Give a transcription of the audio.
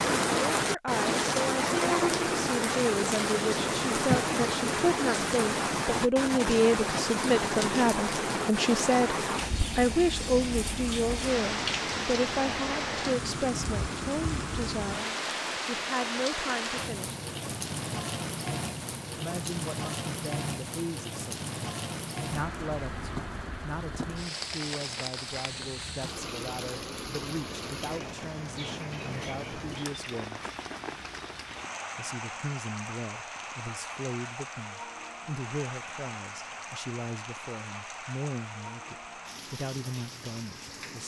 Close her eyes so as to see the gaze under which she felt that she could not think, but would only be able to submit from habit, and she said, "I wish only through your will, that if I had to express my own desire, you had no time to finish it." Imagine what must be done in the haze of such a not led up to, not attained to as by the gradual steps of a ladder, but reached without transition and without previous warning. I see the crimson blood of his flayed victim, and to hear her cries as she lies before him, more naked, without even that garment, the